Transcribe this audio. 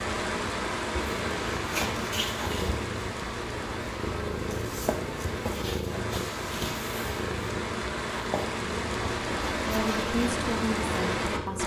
Please